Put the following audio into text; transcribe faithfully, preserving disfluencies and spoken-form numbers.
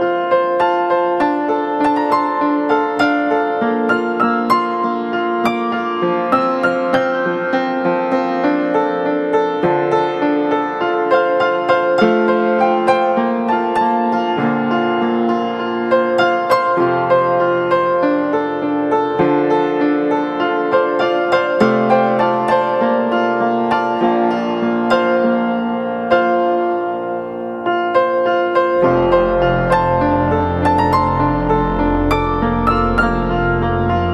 (no speech)